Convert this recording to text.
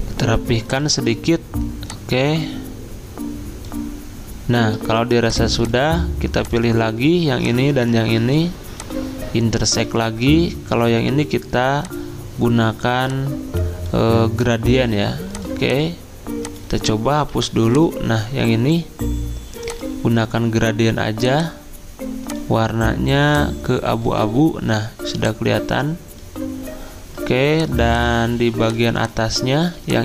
Rapihkan sedikit. Oke. Nah, kalau dirasa sudah, kita pilih lagi yang ini dan yang ini, intersect lagi. Kalau yang ini kita gunakan gradien ya. Oke, kita coba hapus dulu. Nah, yang ini gunakan gradien aja, warnanya ke abu-abu. Nah, sudah kelihatan. Oke, dan di bagian atasnya yang